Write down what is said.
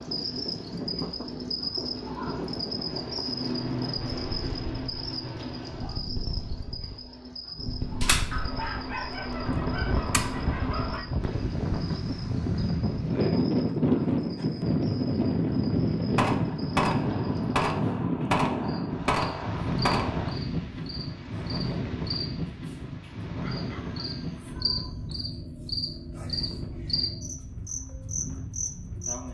(no speech)